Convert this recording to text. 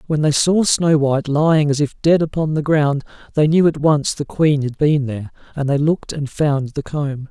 When they saw Snow White lying as if dead upon the ground, they knew at once the queen had been there, and they looked and found the comb.